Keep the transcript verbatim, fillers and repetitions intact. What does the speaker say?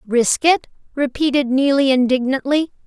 Risk it? Repeated Neely indignantly.